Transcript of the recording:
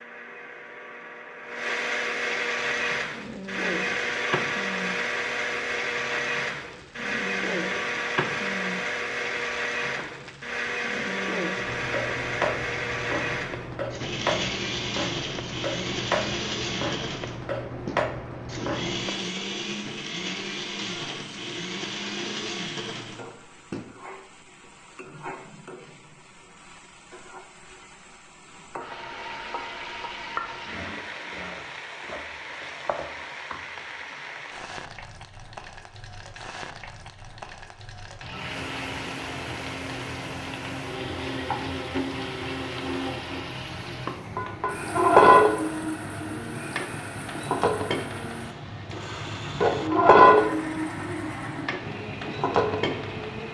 (no speech)